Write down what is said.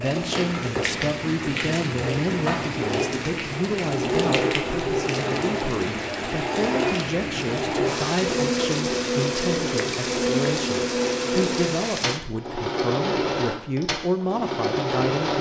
Invention and discovery began when men recognized that they could utilize doubt for purposes of inquiry by forming conjectures to guide action in tentative explorations, whose development would confirm, refute, or modify the guiding